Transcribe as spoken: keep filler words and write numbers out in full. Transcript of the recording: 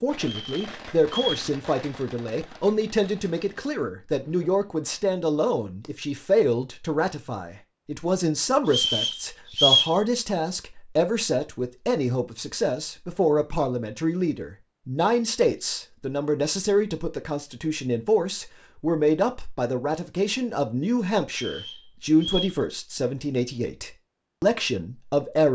Fortunately, their course in fighting for delay only tended to make it clearer that New York would stand alone if she failed to ratify. It was in some respects the hardest task ever set with any hope of success before a parliamentary leader. Nine states, the number necessary to put the Constitution in force, were made up by the ratification of New Hampshire, June twenty-first, seventeen eighty-eight. Election of Erin.